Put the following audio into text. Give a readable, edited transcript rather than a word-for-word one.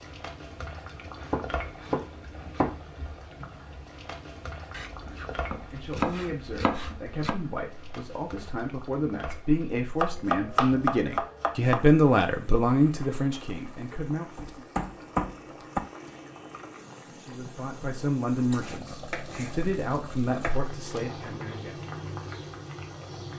It shall only observe that Captain White was all this time before the mast, being a forced man from the beginning. He had been the latter, belonging to the French king, and could mount 50. She was bought by some London merchants, and fitted out from that port to slay the Captain again.